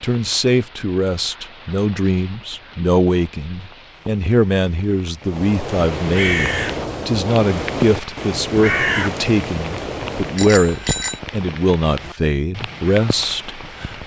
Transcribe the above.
turn safe to rest, no dreams, no waking. And here, man, here's the wreath I've made. 'Tis not a gift that's worth the taking, but wear it, and it will not fade. Rest,